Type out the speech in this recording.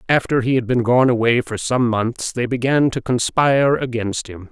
After he had been gone away for some months, they began to conspire against him.